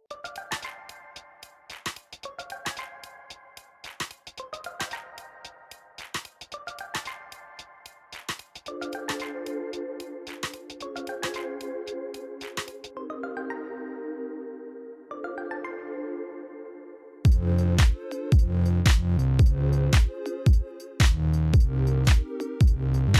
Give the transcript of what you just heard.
(no speech)